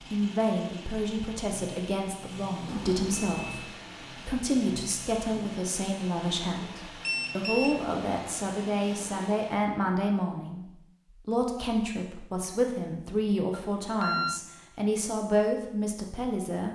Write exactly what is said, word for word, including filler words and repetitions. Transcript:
In vain the Persian protested against the wrong he did himself, continued to scatter with the same lavish hand. The whole of that Saturday, Sunday and Monday morning, Lord Cantrip was with him three or four times, and he saw both Mister Palliser